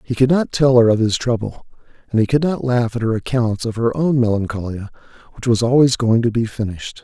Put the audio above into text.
He could not tell her of his trouble, and he could not laugh at her accounts of her own melancholia, which was always going to be finished.